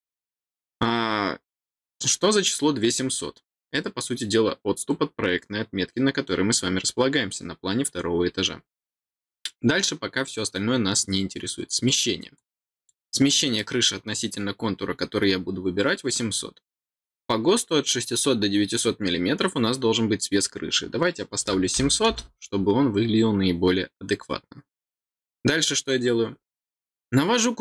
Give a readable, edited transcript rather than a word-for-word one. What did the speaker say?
Что за число 2700? Это, по сути дела, отступ от проектной отметки, на которой мы с вами располагаемся на плане второго этажа. Дальше пока все остальное нас не интересует. Смещение. Смещение крыши относительно контура, который я буду выбирать, 800. По ГОСТу от 600 до 900 мм у нас должен быть свес крыши. Давайте я поставлю 700, чтобы он выглядел наиболее адекватно. Дальше что я делаю? Навожу